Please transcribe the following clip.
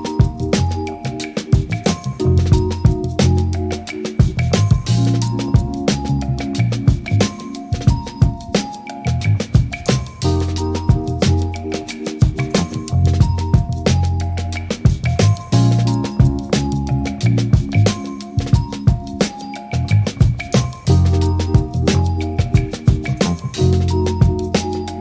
(no speech)